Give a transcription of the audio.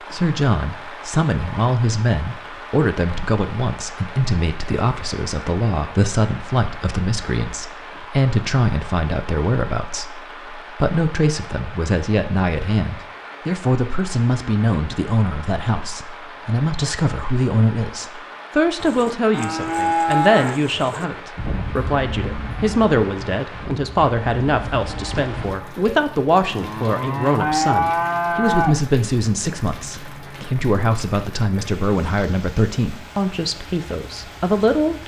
Sir John, summoning all his men, ordered them to go at once and intimate to the officers of the law the sudden flight of the miscreants, and to try and find out their whereabouts. But no trace of them was as yet nigh at hand. Therefore the person must be known to the owner of that house, and I must discover who the owner is. First I will tell you something, and then you shall have it, replied Judith. His mother was dead, and his father had enough else to spend for, without the washing for a grown-up son. He was with Mrs. Bensusan 6 months. Came to her house about the time Mr. Berwin hired number 13. Conscious pathos of a little